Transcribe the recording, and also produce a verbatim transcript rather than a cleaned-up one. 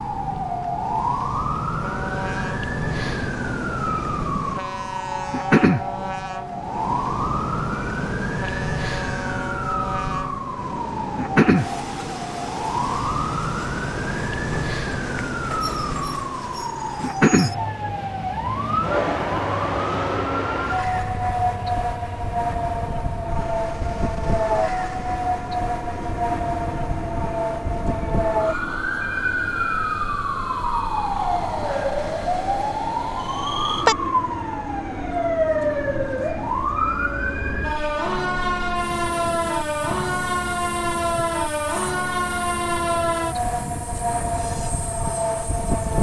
(no speech)